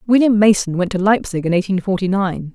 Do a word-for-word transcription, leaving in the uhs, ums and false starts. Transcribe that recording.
William Mason went to Leipzig in eighteen forty-nine.